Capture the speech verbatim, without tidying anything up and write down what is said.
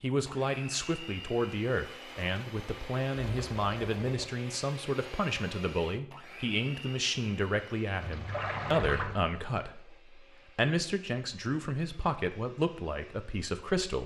He was gliding swiftly toward the earth, and, with the plan in his mind of administering some sort of punishment to the bully, he aimed the machine directly at him, another uncut. And Mister Jenks drew from his pocket what looked like a piece of crystal.